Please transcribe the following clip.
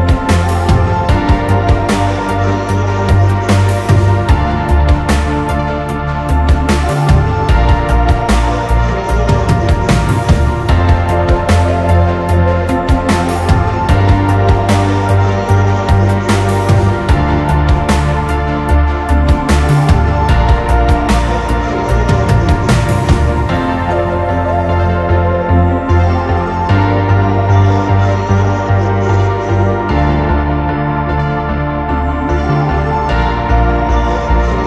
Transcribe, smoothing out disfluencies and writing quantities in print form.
(no speech)